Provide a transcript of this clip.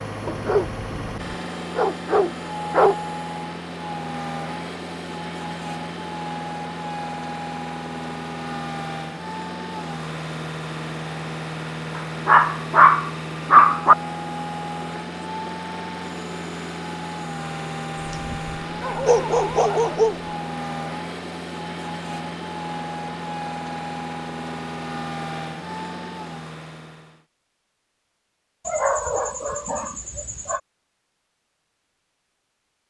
(no speech)